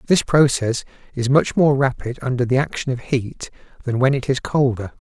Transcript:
This process is much more rapid under the action of heat than when it is colder.